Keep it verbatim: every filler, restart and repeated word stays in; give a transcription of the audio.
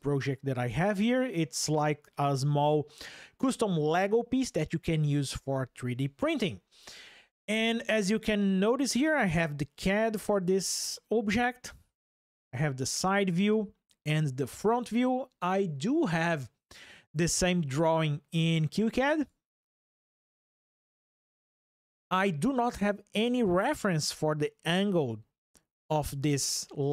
project that I have here. It's like a small custom Lego piece that you can use for three D printing. And as you can notice here, I have the C A D for this object. I have the side view and the front view. I do have the same drawing in KiwiCAD. I do not have any reference for the angle of this